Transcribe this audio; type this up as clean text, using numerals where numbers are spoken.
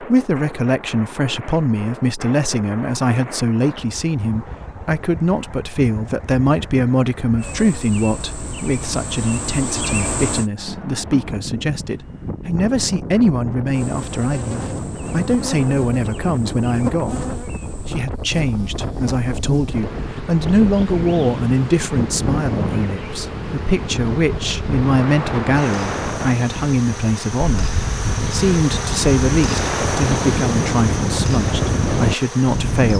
With the recollection fresh upon me of Mr. Lessingham as I had so lately seen him, I could not but feel that there might be a modicum of truth in what, with such an intensity of bitterness, the speaker suggested. I never see anyone remain after I leave. I don't say no one ever comes when I am gone. She had changed, as I have told you, and no longer wore an indifferent smile on her lips, the picture which, in my mental gallery, I had hung in the place of honour, seemed, to say the least, to have become a trifle smudged. I should not fail